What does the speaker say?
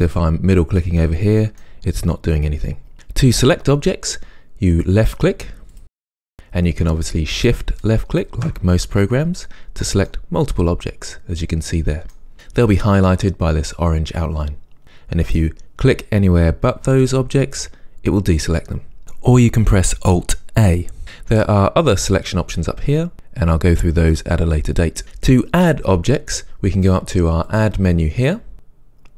If I'm middle clicking over here, it's not doing anything. To select objects, you left click, and you can obviously shift left click like most programs to select multiple objects, as you can see there. They'll be highlighted by this orange outline. And if you click anywhere but those objects, it will deselect them. Or you can press Alt-A. There are other selection options up here, and I'll go through those at a later date. To add objects, we can go up to our Add menu here,